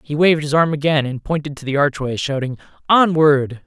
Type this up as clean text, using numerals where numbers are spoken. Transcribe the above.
He waved his arm again and pointed to the archway, shouting, "Onward!"